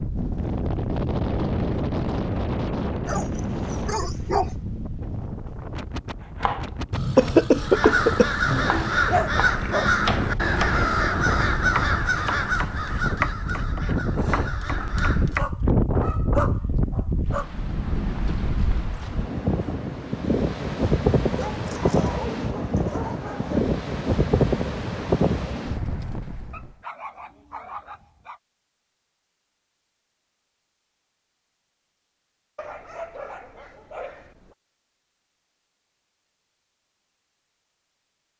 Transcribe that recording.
(no speech)